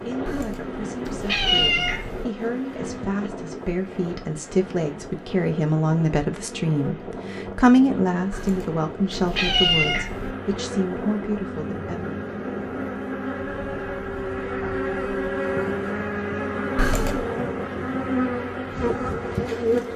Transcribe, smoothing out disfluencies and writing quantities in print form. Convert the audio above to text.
However, was he so free? He hurried as fast as bare feet and stiff legs would carry him along the bed of the stream, coming at last into the welcome shelter of the woods, which seemed more beautiful than ever.